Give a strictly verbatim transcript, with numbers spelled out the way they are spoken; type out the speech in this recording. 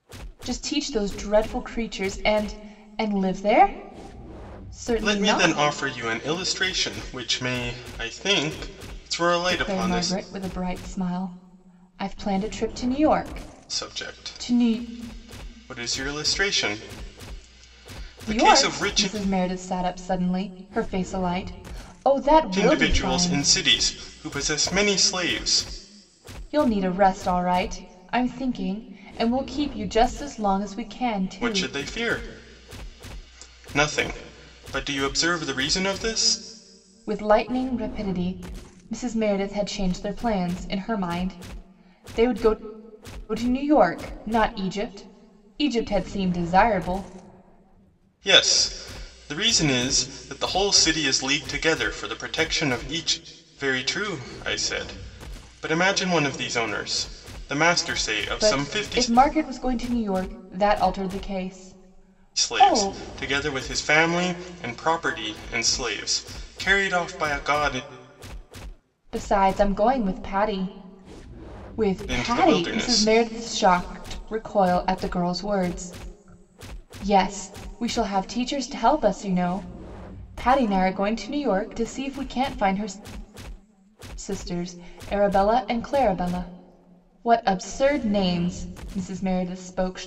Just teach those dreadful creatures and... and live there? Certainly not. Let me then offer you an illustration, which may, I think, throw a light upon this. Margaret with a bright smile. I've planned a trip to New York. Subject. To New... What is your illustration? The New case York? Of rich... Missus Meredith sat up suddenly, her face alight. Oh, that will be fine. Individuals in cities who possess many slaves. You'll need a rest, all right. I'm thinking, and we'll keep you just as long as we can, too. What should they fear? Nothing. But do you observe the reason of this? With lightning rapidity, Missus Meredith had changed their plans, in her mind. They would go, go to New York, not Egypt. Egypt had seemed desirable. Yes. The reason is that the whole city is leagued together for the protection of each... Very true, I said. But imagine one of these owners, the master, say, of but some fifty... if Margaret was going to New York, that altered the case. Slaves, oh. Together with his family and property and slaves, carried off by a god in... Besides, I'm going with Patty. With Patty? Missus Meredith's shocked recoil at the girl's words. Yes, we shall have teachers to help us, you know. Patty and I are going to New York to see if we can't find her sisters, Arabella and Clarabella. What absurd names! Missus Meredith spoke